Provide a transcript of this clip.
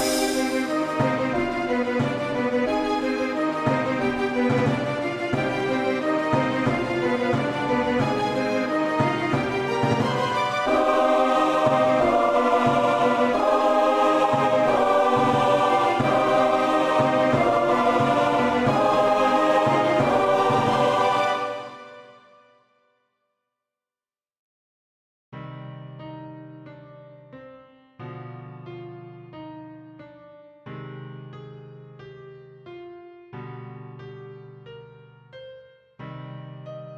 (no speech)